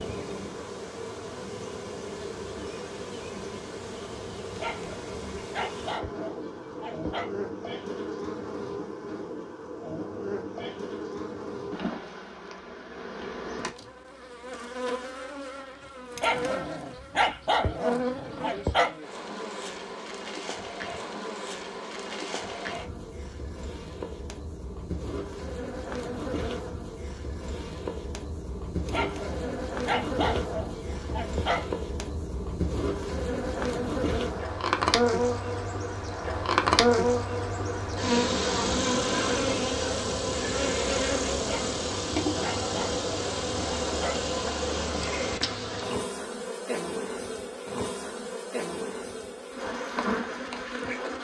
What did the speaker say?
(no speech)